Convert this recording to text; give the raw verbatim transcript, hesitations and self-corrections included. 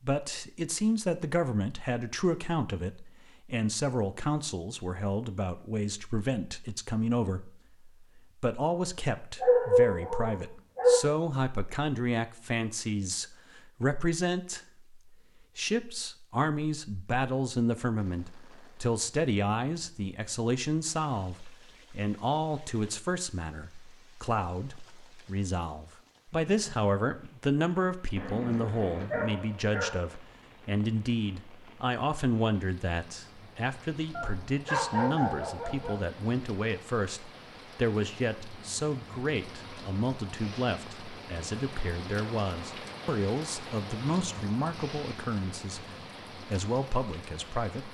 But it seems that the government had a true account of it, and several councils were held about ways to prevent its coming over. But all was kept very private. So hypochondriac fancies represent ships, armies, battles in the firmament, till steady eyes the exhalation solve, and all to its first matter, cloud, resolve. By this, however, the number of people in the whole may be judged of, and indeed, I often wondered that, after the prodigious numbers of people that went away at first, there was yet so great a multitude left, as it appeared there was. Memorials of the most remarkable occurrences, as well public as private,